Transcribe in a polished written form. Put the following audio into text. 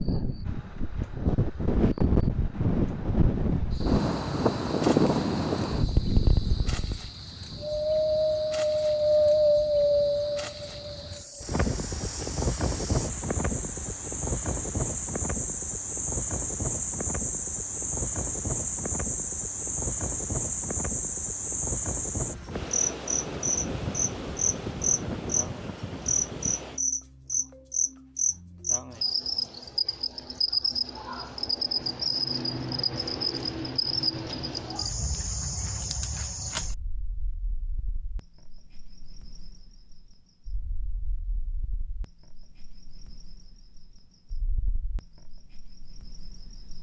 (no speech)